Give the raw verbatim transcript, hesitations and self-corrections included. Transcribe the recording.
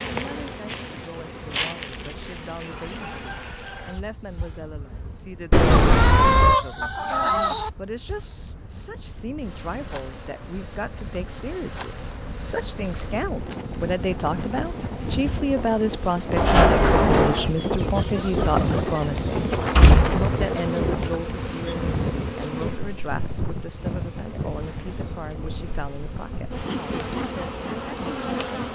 His mother tried to go into the water, but shipped down the baby and left Mademoiselle alone, seated on the children's couch. But it's just such seeming trifles that we've got to take seriously. Such things count. What had they talked about? Chiefly about his prospect in Mexico, which Mister Pontellier thought were promising. He hoped that Edna would go to see her in the city and wrote her address with the stub of a pencil on a piece of card which she found in the pocket.